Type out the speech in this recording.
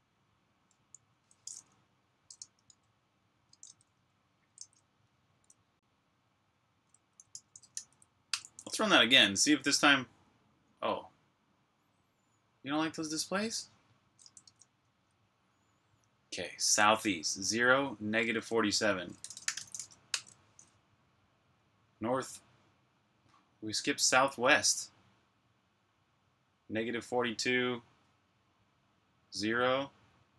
Let's run that again. See if this time... Oh. You don't like those displays? Okay, southeast, 0, -47. North, we skipped southwest. -42, 0,